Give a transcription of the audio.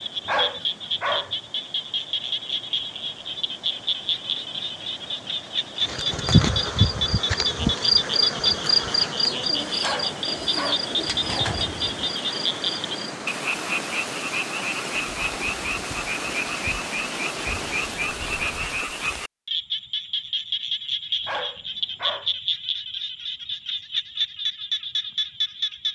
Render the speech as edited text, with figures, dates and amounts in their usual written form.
(no speech)